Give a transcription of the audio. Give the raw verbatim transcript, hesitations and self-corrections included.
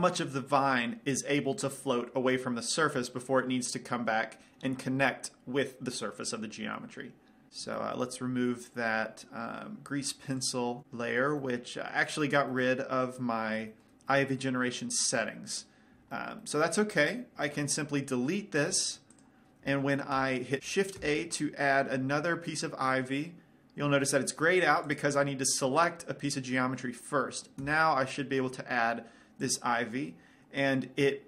much of the vine is able to float away from the surface before it needs to come back and connect with the surface of the geometry. So uh, let's remove that um, grease pencil layer, which actually got rid of my ivy generation settings. Um, so that's okay. I can simply delete this, and when I hit Shift A to add another piece of ivy, you'll notice that it's grayed out because I need to select a piece of geometry first. Now I should be able to add this ivy, and it